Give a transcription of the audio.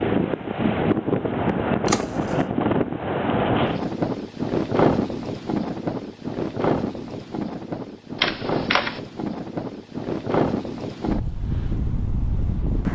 (no speech)